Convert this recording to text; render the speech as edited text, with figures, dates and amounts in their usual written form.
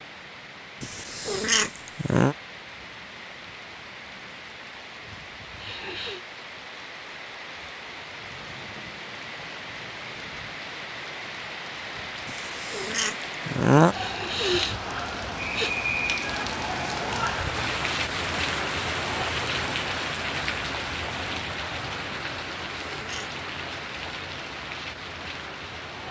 (no speech)